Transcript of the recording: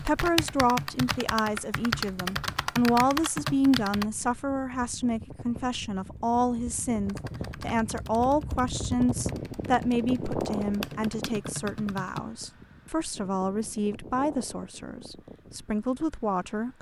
Pepper is dropped into the eyes of each of them, and while this is being done, the sufferer has to make a confession of all his sins, to answer all questions that may be put to him, and to take certain vows. First of all, received by the sorcerers, sprinkled with water,